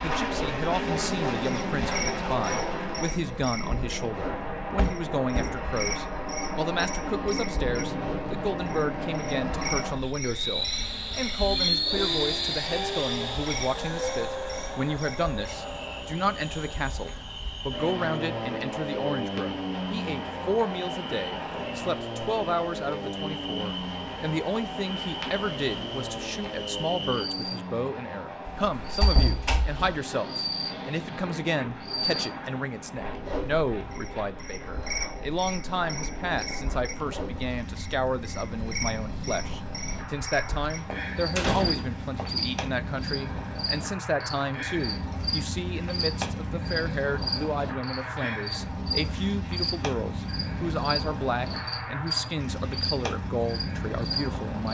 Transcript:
The gypsy had often seen the young prince pass by, with his gun on his shoulder, when he was going after crows. While the master cook was upstairs, the golden bird came again to perch on the windowsill, and called in his clear voice to the head scullion who was watching the spit, "When you have done this, do not enter the castle, but go round it and enter the orange grove." He ate 4 meals a day, slept 12 hours out of the 24, and the only thing he ever did was to shoot at small birds with his bow and arrow. "Come, some of you, and hide yourselves, and if it comes again, catch it and wring its neck." "No," replied the baker. "A long time has passed since I first began to scour this oven with my own flesh. Since that time, there has always been plenty to eat in that country, and since that time, too, you see in the midst of the fair-haired, blue-eyed women of Flanders, a few beautiful girls, whose eyes are black, and whose skins are the color of gold, are beautiful in my